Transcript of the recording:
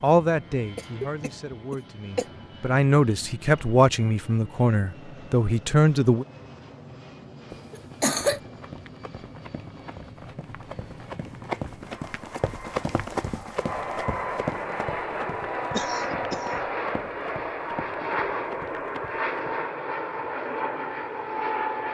All that day, he hardly said a word to me, but I noticed he kept watching me from the corner, though he turned to the